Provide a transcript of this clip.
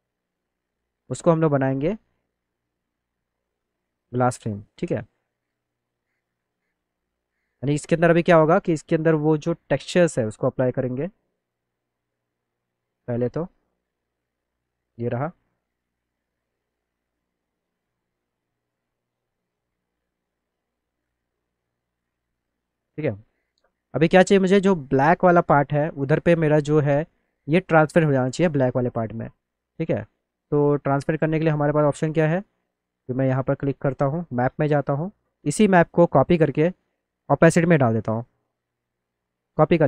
उसको हम लोग बनाएंगे ग्लास फ्रेम, ठीक है। यानी इसके अंदर अभी क्या होगा कि इसके अंदर वो जो टेक्सचर्स है उसको अप्लाई करेंगे। पहले तो ये रहा, ठीक है। अभी क्या चाहिए मुझे, जो ब्लैक वाला पार्ट है उधर पे मेरा जो है ये ट्रांसफर हो जाना चाहिए ब्लैक वाले पार्ट में, ठीक है। तो ट्रांसफर करने के लिए हमारे पास ऑप्शन क्या है, तो मैं यहाँ पर क्लिक करता हूँ, मैप में जाता हूँ, इसी मैप को कॉपी करके ऑपेसिटी में डाल देता हूँ, कॉपी कर